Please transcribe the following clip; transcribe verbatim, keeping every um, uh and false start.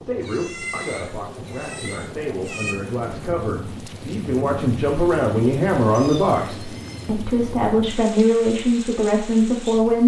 Hey Roo, I got a box of rats in our stable under a glass cover. You can watch them jump around when you hammer on the box. To establish friendly relations with the residents of Four Winds.